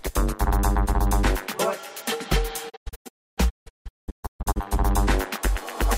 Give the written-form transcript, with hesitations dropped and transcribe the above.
(no speech)